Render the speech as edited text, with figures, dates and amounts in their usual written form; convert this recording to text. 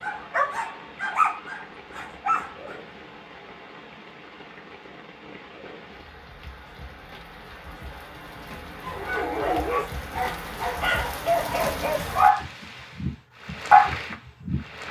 (no speech)